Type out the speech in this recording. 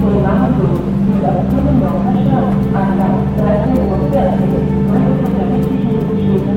(no speech)